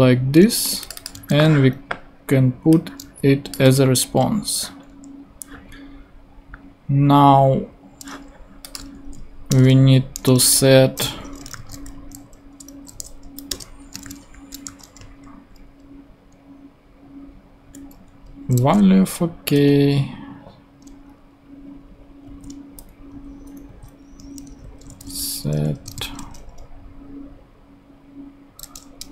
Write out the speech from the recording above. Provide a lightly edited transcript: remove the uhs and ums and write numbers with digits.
like this, and we can put it as a response. Now we need to set value of OK, set